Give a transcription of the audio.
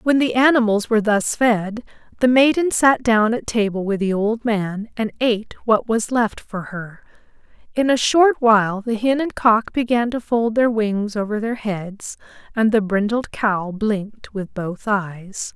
When the animals were thus fed, the maiden sat down at table with the old man and ate what was left for her. In a short while the hen and cock began to fold their wings over their heads, and the brindled cow blinked with both eyes.